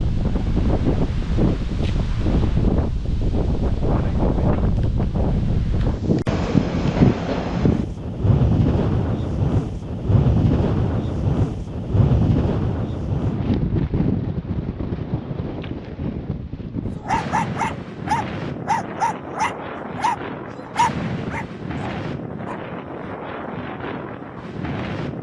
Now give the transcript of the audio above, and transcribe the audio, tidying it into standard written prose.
(no speech)